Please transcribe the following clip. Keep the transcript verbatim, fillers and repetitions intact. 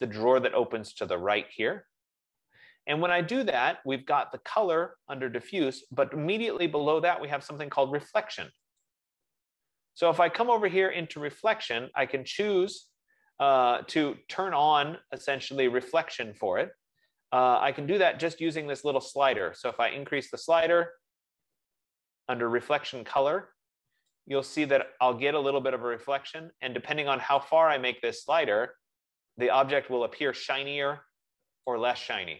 the drawer that opens to the right here. And when I do that, we've got the color under diffuse, but immediately below that, we have something called reflection. So if I come over here into reflection, I can choose uh, to turn on essentially reflection for it. Uh, I can do that just using this little slider. So if I increase the slider under reflection color, you'll see that I'll get a little bit of a reflection. And depending on how far I make this slider, the object will appear shinier or less shiny.